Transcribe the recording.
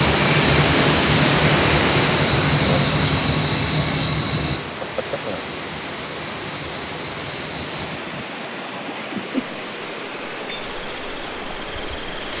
(no speech)